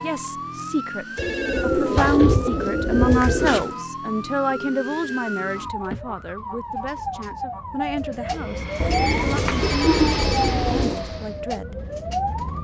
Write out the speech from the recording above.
Yes, secret. A profound secret among ourselves, until I can divulge my marriage to my father with the best chance of... When I entered the house, reluctance came, almost like dread.